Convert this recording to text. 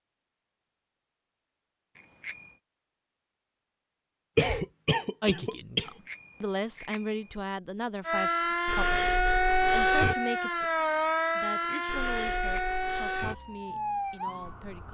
I kick in now. The list, I'm ready to add another 5 couples, and so to make it that each one we serve shall cost me in all 30